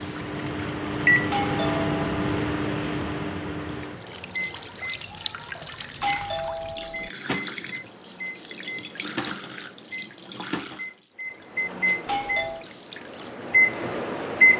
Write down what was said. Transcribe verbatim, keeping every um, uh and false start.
(no speech)